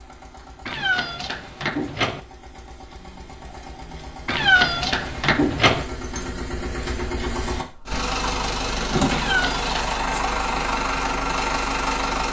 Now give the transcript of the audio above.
(no speech)